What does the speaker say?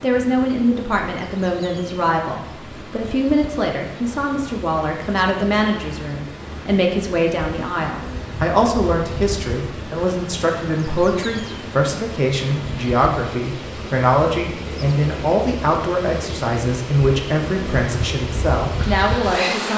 There was no one in the department at the moment of his arrival, but a few minutes later he saw Mr. Waller come out of the manager's room and make his way down the aisle. I also learned history and was instructed in poetry, versification, geography, phrenology, and in all the outdoor exercises in which every prince should excel. Now we'll learn to